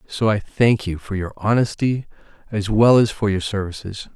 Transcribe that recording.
So I thank you for your honesty as well as for your services.